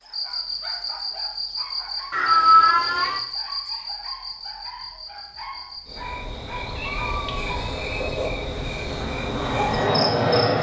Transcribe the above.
(no speech)